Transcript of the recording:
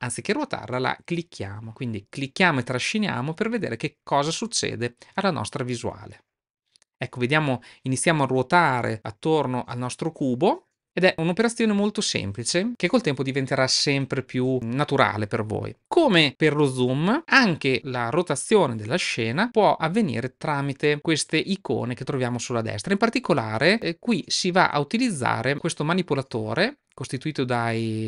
Anziché ruotarla, la clicchiamo, quindi clicchiamo e trasciniamo per vedere che cosa succede alla nostra visuale. Ecco, vediamo, iniziamo a ruotare attorno al nostro cubo ed è un'operazione molto semplice che col tempo diventerà sempre più naturale per voi. Come per lo zoom, anche la rotazione della scena può avvenire tramite queste icone che troviamo sulla destra. In particolare, qui si va a utilizzare questo manipolatore costituito dai